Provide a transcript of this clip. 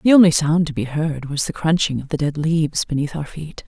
The only sound to be heard was the crunching of the dead leaves beneath our feet.